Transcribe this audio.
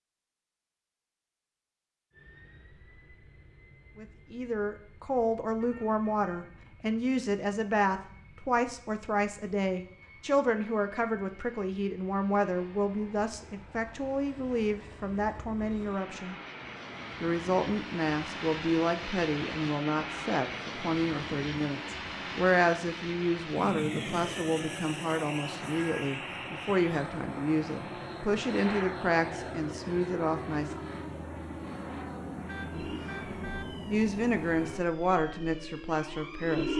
with either cold or lukewarm water, and use it as a bath twice or thrice a day. Children who are covered with prickly heat in warm weather will be thus effectually relieved from that tormenting eruption. The resultant mask will be like putty and will not set for 20 or 30 minutes, whereas if you use water, the plaster will become hard almost immediately before you have time to use it. Push it into the cracks and smooth it off nicely. Use vinegar instead of water to mix your plaster of Paris.